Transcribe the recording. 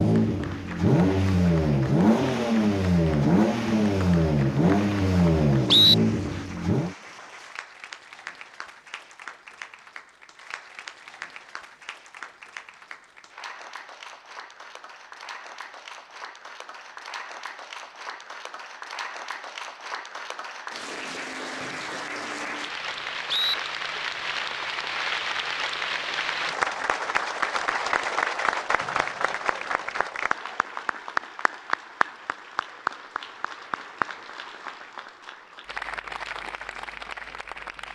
(no speech)